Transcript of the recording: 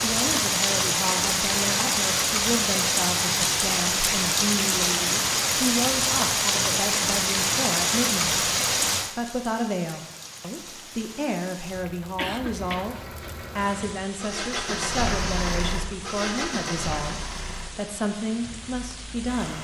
How had been their utmost to rid themselves of the damp and gloomy lady who rose up out of the bedroom floor at midnight, but without avail. The heir of Harrowby Hall resolved, as his ancestors for several generations before him had resolved, that something must be done.